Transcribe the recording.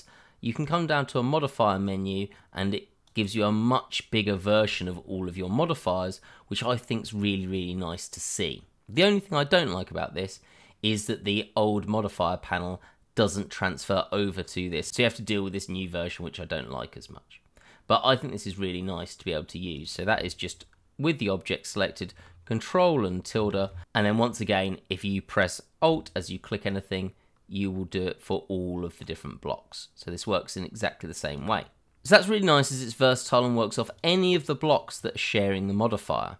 you can come down to a modifier menu and it gives you a much bigger version of all of your modifiers, which I think is really, really nice to see. The only thing I don't like about this is that the old modifier panel doesn't transfer over to this, so you have to deal with this new version, which I don't like as much. But I think this is really nice to be able to use. So that is just with the object selected, Control and tilde, and then once again, if you press Alt as you click anything, you will do it for all of the different blocks. So this works in exactly the same way. So that's really nice, as it's versatile and works off any of the blocks that are sharing the modifier.